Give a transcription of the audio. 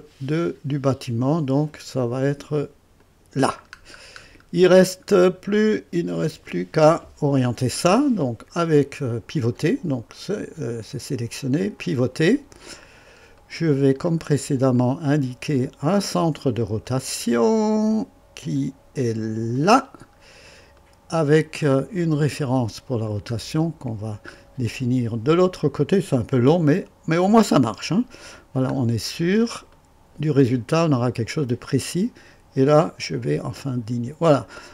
du bâtiment, donc ça va être là. Il ne reste plus qu'à orienter ça, donc avec pivoter, donc c'est sélectionné, pivoter. Je vais comme précédemment indiquer un centre de rotation qui est là, avec une référence pour la rotation qu'on va définir de l'autre côté. C'est un peu long, mais au moins ça marche, hein. Voilà, on est sûr du résultat, on aura quelque chose de précis. Et là, je vais enfin digner. Voilà.